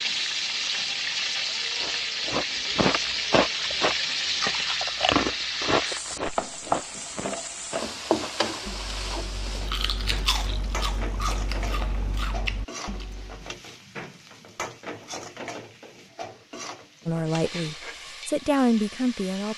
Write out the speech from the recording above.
More lightly. Sit down and be comfy, and I'll